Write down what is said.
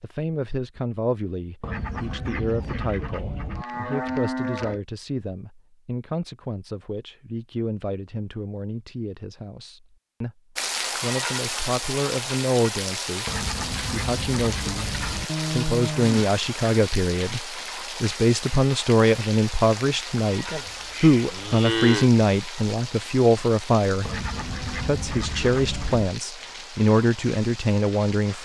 The fame of his convolvuli reached the ear of the tadpole, and he expressed a desire to see them, in consequence of which Rikyū invited him to a morning tea at his house. One of the most popular of the no dances, the Hachinoki, composed during the Ashikaga period, is based upon the story of an impoverished knight who, on a freezing night and lack of fuel for a fire, cuts his cherished plants in order to entertain a wandering